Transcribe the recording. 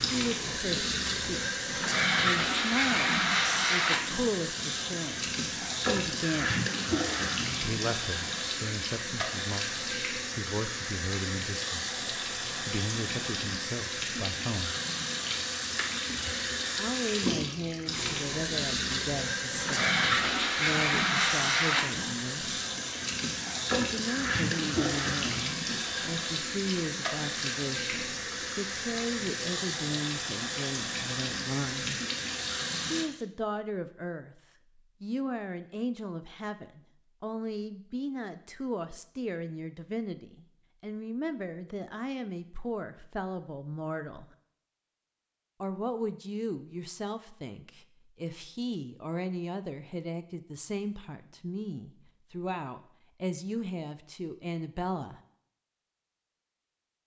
Mr. Speaks, a snack at the tourist assurance. He begins. We left her, during acceptance was marked, whose voice could be heard in the distance. The behavior kept it to himself, by phone. I wave my hand to whatever I can get to say, now that you saw her gentleman. She did not believe anymore, after 3 years of observation, that Terry would ever do anything great I don't mind. She is the daughter of earth. You are an angel of heaven. Only be not too austere in your divinity, and remember that I am a poor, fallible mortal. Or what would you yourself think if he or any other had acted the same part to me throughout as you have to Annabella?